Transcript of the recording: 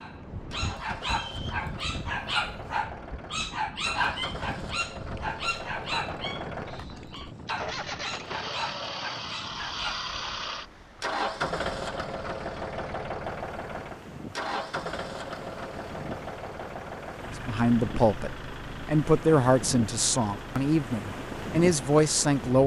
Behind the pulpit and put their hearts into song one evening, and his voice sank lower